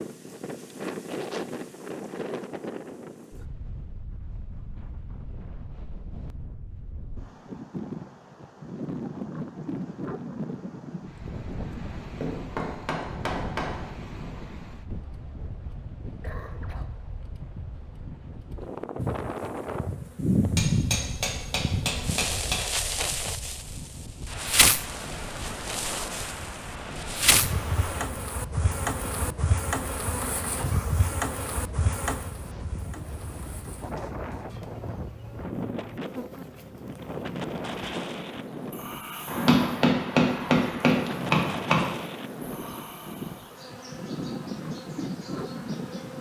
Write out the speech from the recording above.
(no speech)